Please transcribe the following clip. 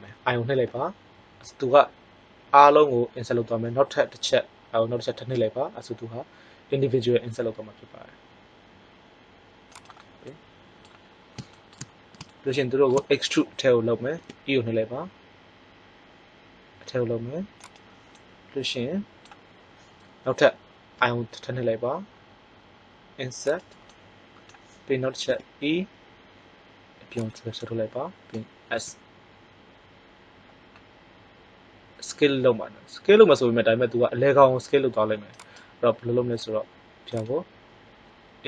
အာယုံနှိပ်လိုက်ပါသူကအားလုံးကို insert လုပ်သွားမယ်နောက်ထပ်တစ်ချက်နောက်တစ်ချက်ထပ်နှိပ်လိုက်ပါအဲ့ဆိုသူဟာ individual insert လုပ်သွားမှာဖြစ်ပါတယ်လို့ရှင်တို့ကို extrude ထဲကိုလုပ်မယ် e ကိုနှိပ်လိုက်ပါအထဲကိုလုပ်မယ်လို့ရှင်နောက်ထပ်အာယုံထပ်နှိပ်လိုက်ပါ insert ပြီးနောက်တစ်ချက် e အပြုံးဆက်ထုတ်လိုက်ပါပြီး s scale လုပ်မှာ scale လုပ်မှာဆိုပေမဲ့ဒါပေမဲ့ तू ကအလဲကောင် scale လုပ်သွားလိုက်မယ်အဲ့တော့ဘယ်လိုလုပ်မလဲဆိုတော့ပြန်ဖို့